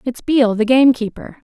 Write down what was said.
It's Beale, the gamekeeper.